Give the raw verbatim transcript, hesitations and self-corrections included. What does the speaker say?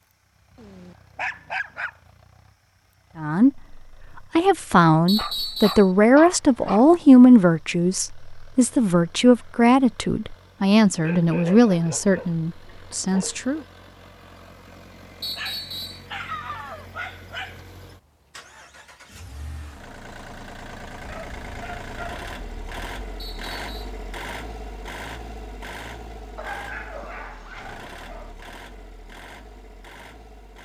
John, I have found that the rarest of all human virtues is the virtue of gratitude. I answered, and it was really in a certain sense true.